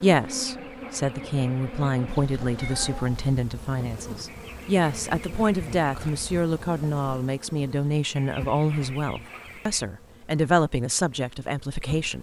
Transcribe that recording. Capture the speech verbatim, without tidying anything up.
"Yes," said the king, replying pointedly to the superintendent of finances. "Yes, at the point of death, Monsieur le Cardinal makes me a donation of all his wealth." Professor, and developing the subject of amplification.